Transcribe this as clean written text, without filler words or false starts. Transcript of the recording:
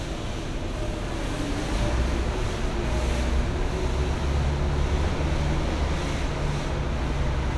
(no speech)